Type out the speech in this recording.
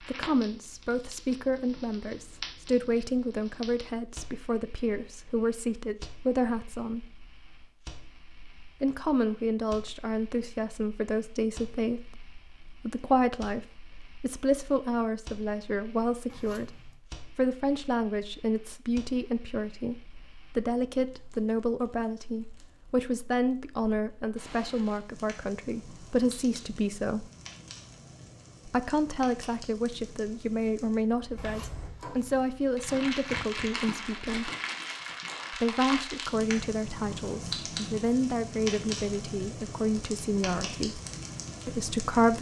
The Commons, both Speaker and members, stood waiting with uncovered heads before the peers who were seated with their hats on. In common we indulged our enthusiasm for those days of faith, with the quiet life, its blissful hours of leisure well secured, for the French language in its beauty and purity, the delicate, the noble urbanity, which was then the honour and the special mark of our country, but has ceased to be so. I can't tell exactly which of them you may or may not have read, and so I feel a certain difficulty in speaking. They ranked according to their titles, and within their grade of nobility according to seniority. It is to carve